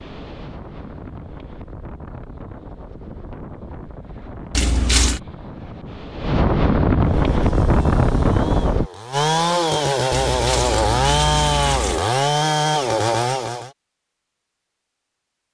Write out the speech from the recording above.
(no speech)